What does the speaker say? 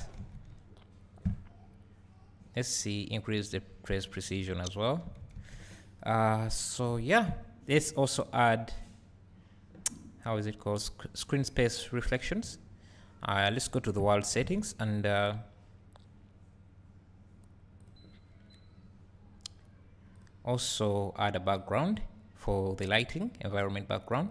Let's see, increase the trace precision as well. So yeah, let's also add, how is it called, screen space reflections. Let's go to the world settings and also add a background for the lighting, environment background.